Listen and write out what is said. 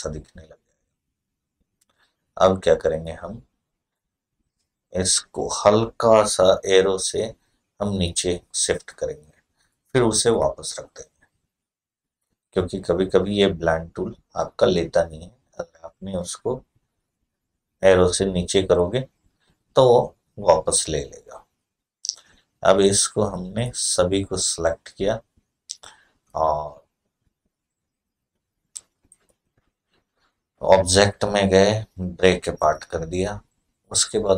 अच्छा दिखने लग जाएगा। अब क्या करेंगे, हम इसको हल्का सा एरो से हम नीचे शिफ्ट करेंगे, फिर उसे वापस रख देंगे, क्योंकि कभी कभी ये ब्लेंड टूल आपका लेता नहीं है। अगर आपने उसको एरो से नीचे करोगे तो वापस ले लेगा। अब इसको हमने सभी को सिलेक्ट किया और ऑब्जेक्ट में गए, ब्रेक अपार्ट कर दिया। उसके बाद